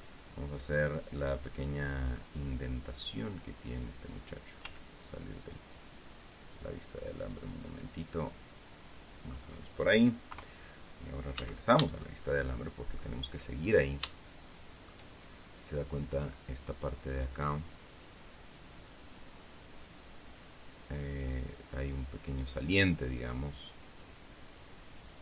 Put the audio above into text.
Vamos a hacer la pequeña indentación que tiene este muchacho. Salir de la vista del alambre un momentito, más o menos por ahí. Y ahora regresamos a la vista del alambre porque tenemos que seguir ahí. Si se da cuenta, esta parte de acá hay un pequeño saliente, digamos,